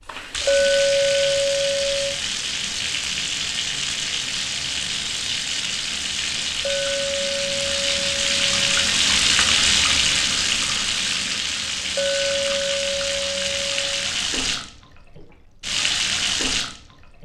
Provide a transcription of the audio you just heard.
(no speech)